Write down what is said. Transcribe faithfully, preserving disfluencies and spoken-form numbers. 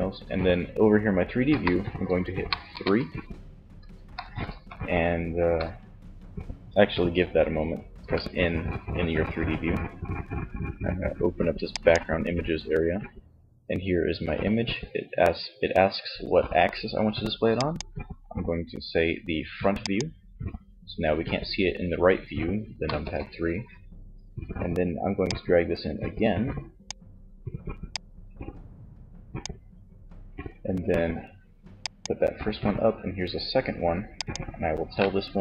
and then over here in my three D view, I'm going to hit three, and uh, actually give that a moment. Press in in your three D view. I'm going to open up this background images area, and here is my image. It asks it asks what axis I want to display it on. I'm going to say the front view. So now we can't see it in the right view, the numpad three. And then I'm going to drag this in again. And then put that first one up, and here's a second one. And I will tell this one